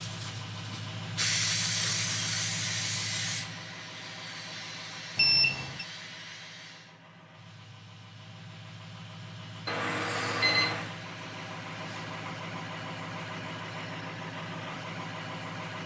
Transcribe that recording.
(no speech)